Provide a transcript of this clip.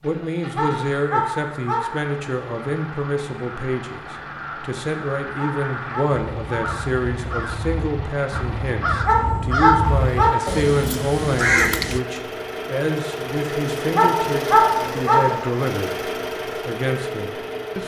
What means was there except the expenditure of impermissible pages to set right even one of that series of single passing hints, to use my assailant's own language, which, as with his fingertip he had delivered against me. This